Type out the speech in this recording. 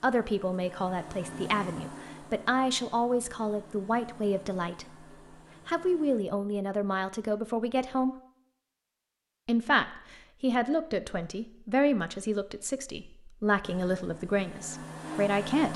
Other people may call that place the Avenue, but I shall always call it the White Way of Delight. Have we really only another mile to go before we get home?" In fact, he had looked at 20 very much as he looked at 60, lacking a little of the greyness. "Afraid I can't,"